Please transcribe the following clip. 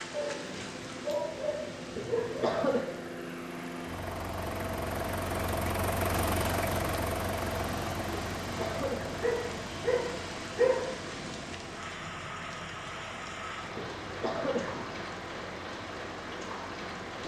(no speech)